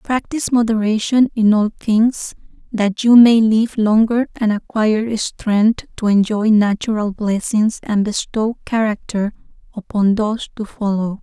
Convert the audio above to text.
Practice moderation in all things, that you may live longer and acquire strength to enjoy natural blessings and bestow character upon those to follow.